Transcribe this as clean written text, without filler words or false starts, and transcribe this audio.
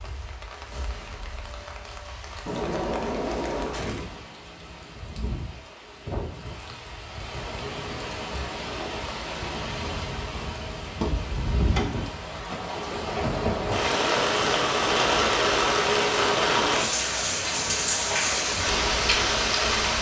(no speech)